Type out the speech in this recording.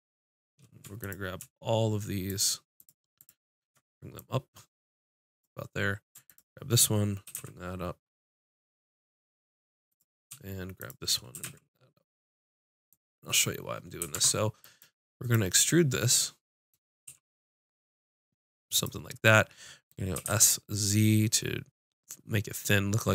We're going to grab all of these, bring them up about there. Grab this one, bring that up. And grab this one and bring that up. I'll show you why I'm doing this. So we're going to extrude this. Something like that. SZ to make it thin, look like